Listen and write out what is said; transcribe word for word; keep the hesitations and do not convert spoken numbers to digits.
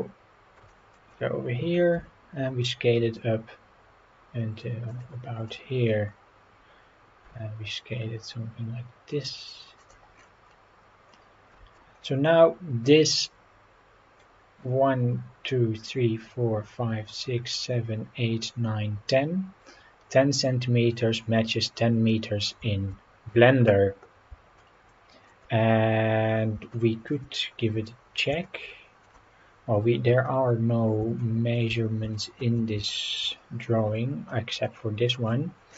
go over here and we scale it up until about here, and we scale it something like this. So now this one, two, three, four, five, six, seven, eight, nine, ten. ten centimeters matches ten meters in Blender. And we could give it a check. Well, we, there are no measurements in this drawing except for this one.